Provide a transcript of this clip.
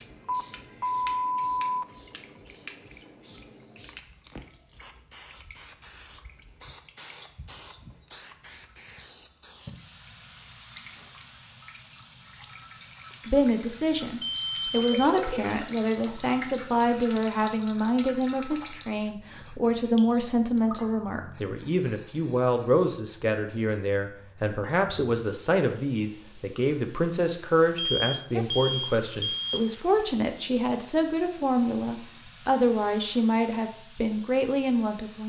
been a decision. It was not apparent whether the thanks applied to her having reminded him of his train, or to the more sentimental remark. There were even a few wild roses scattered here and there, and perhaps it was the sight of these that gave the princess courage to ask the important question. It was fortunate she had so good a formula, otherwise she might have been greatly in want of one.